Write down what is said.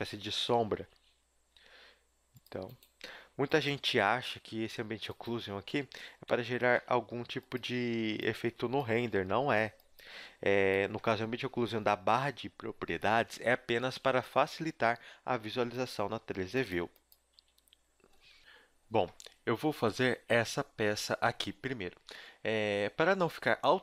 espécie de sombra. Então, muita gente acha que esse Ambient Occlusion aqui é para gerar algum tipo de efeito no render. Não é. No caso, o Ambient Occlusion da barra de propriedades é apenas para facilitar a visualização na 3D View. Bom, eu vou fazer essa peça aqui primeiro. Para não ficar